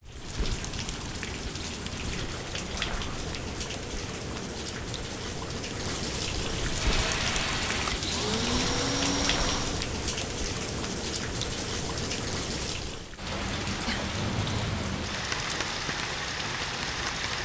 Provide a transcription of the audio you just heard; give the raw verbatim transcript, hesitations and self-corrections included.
(no speech)